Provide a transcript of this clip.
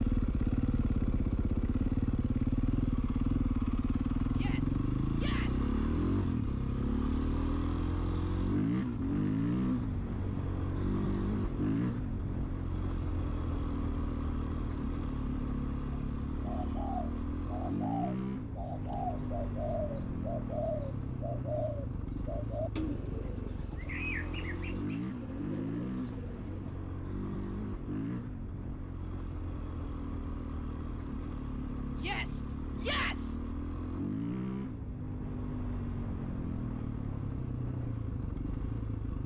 (no speech)